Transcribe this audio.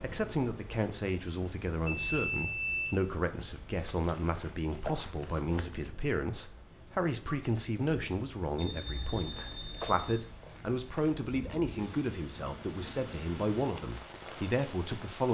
Accepting that the Count's age was altogether uncertain, no correctness of guess on that matter being possible by means of his appearance, Harry's preconceived notion was wrong in every point. Flattered, and was prone to believe anything good of himself that was said to him by one of them, he therefore took the following